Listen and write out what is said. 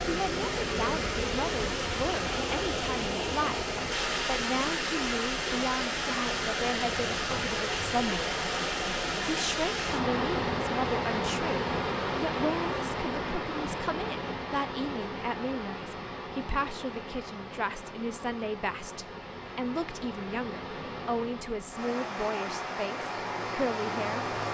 He had never doubted his mother's word at any time in his life, but now he knew beyond doubt that there had been positive extenuating circumstances. He shrank from believing his mother untrue, yet where else could the crookedness come in? That evening, at moonrise, he passed through the kitchen dressed in his Sunday best, and looked even younger, owing to his smooth, boyish face, curly hair,